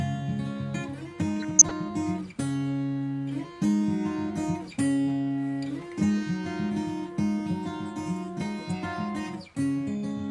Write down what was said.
(no speech)